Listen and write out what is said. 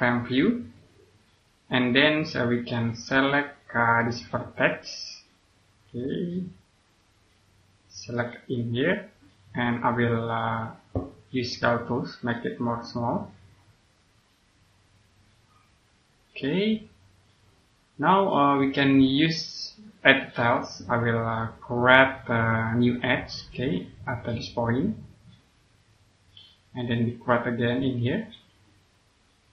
fan view, and then we can select this vertex. Okay, select in here, and I will use scale tools, make it more small. Okay, now we can use add details. I will create a new edge, okay, at this point, and then we create again in here.